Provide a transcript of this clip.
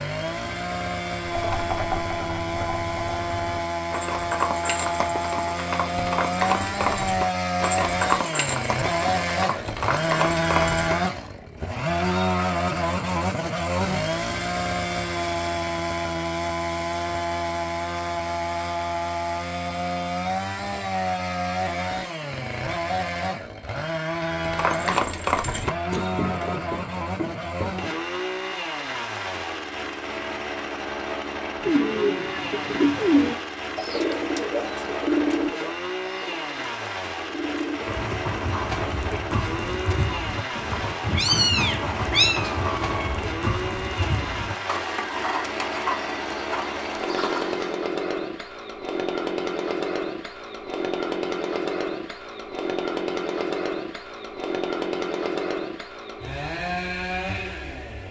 (no speech)